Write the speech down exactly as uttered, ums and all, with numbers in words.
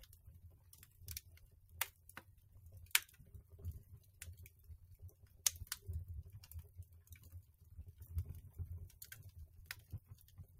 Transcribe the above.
(no speech)